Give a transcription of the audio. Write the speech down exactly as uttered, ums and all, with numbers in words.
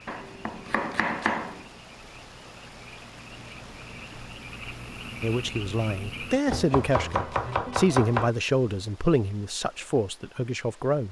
near which he was lying. There, said Lukashka, seizing him by the shoulders and pulling him with such force that Ergushov groaned.